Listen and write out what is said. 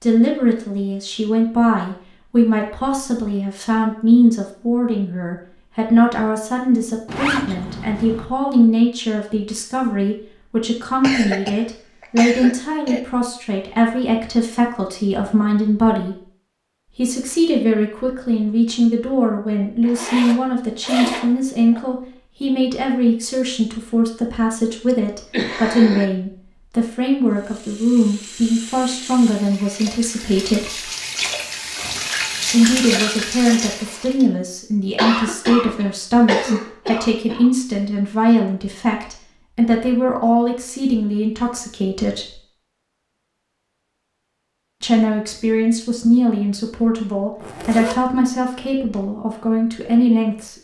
Deliberately as she went by, we might possibly have found means of thwarting her, had not our sudden disappointment and the appalling nature of the discovery which accompanied it laid entirely prostrate every active faculty of mind and body. He succeeded very quickly in reaching the door when, loosening one of the chains from his ankle, he made every exertion to force the passage with it, but in vain, the framework of the room being far stronger than was anticipated. Indeed, it was apparent that the stimulus, in the empty state of their stomachs, had taken instant and violent effect, and that they were all exceedingly intoxicated. Which I now experienced was nearly insupportable, and I felt myself capable of going to any lengths